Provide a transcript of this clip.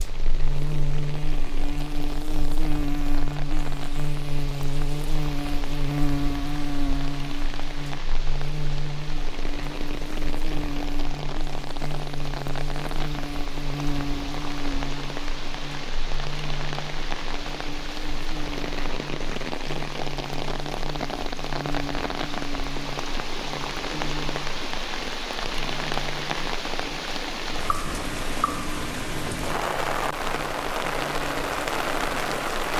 (no speech)